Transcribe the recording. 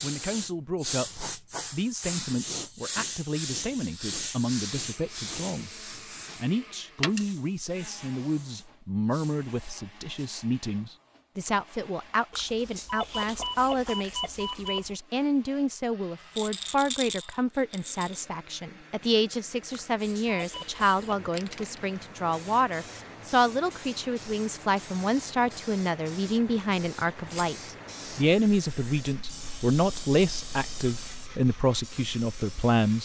When the council broke up, these sentiments were actively disseminated among the disaffected throng, and each gloomy recess in the woods murmured with seditious meetings. This outfit will outshave and outlast all other makes of safety razors, and in doing so will afford far greater comfort and satisfaction. At the age of 6 or 7 years, a child, while going to a spring to draw water, saw a little creature with wings fly from one star to another, leaving behind an arc of light. The enemies of the regent were not less active in the prosecution of their plans.